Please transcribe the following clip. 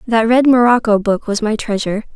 That red Morocco book was my treasure.